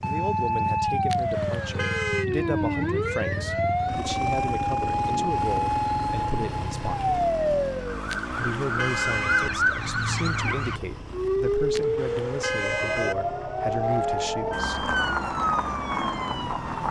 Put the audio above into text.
The old woman had taken her departure, dipped up 100 francs, which she had recovered, into a roll and put it in his pocket. We heard no sound of footsteps, which seemed to indicate the person who had been listening at the door had removed his shoes.